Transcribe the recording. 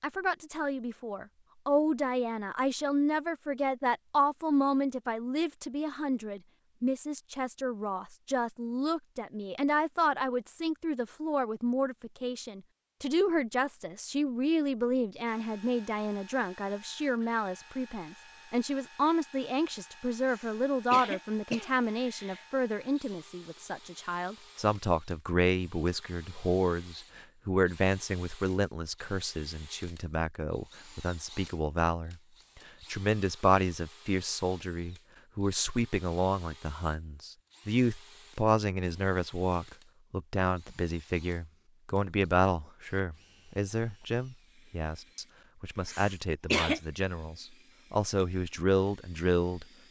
I forgot to tell you before. Oh, Diana, I shall never forget that awful moment if I live to be 100. Mrs. Chester Ross just looked at me, and I thought I would sink through the floor with mortification. To do her justice, she really believed Anne had made Diana drunk out of sheer malice prepense, and she was honestly anxious to preserve her little daughter from the contamination of further intimacy with such a child. Some talked of grey, bewhiskered hordes who were advancing with relentless curses and chewing tobacco with unspeakable valor. Tremendous bodies of fierce soldiery who were sweeping along like the Huns. The youth, pausing in his nervous walk, looked down at the busy figure. "Going to be a battle, sure. Is there, Jim?" he asked, "which must agitate the minds of the generals." Also, he was drilled and drilled